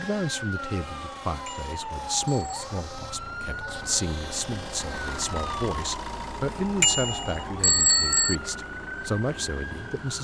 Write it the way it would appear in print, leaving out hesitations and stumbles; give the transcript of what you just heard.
glanced from the table to the fireplace, where the smallest of all possible kettles was seen with smooth sound and a small voice. Her inward satisfaction evidently increased, so much so indeed that Mrs.